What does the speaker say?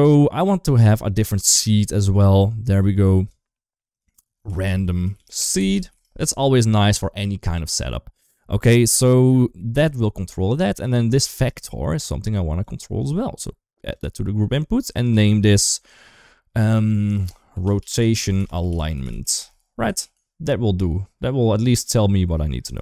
So I want to have a different seed as well. There we go. Random seed. That's always nice for any kind of setup. Okay, so that will control that. And then this vector is something I want to control as well. So add that to the group inputs and name this rotation alignment. Right, that will do. That will at least tell me what I need to know.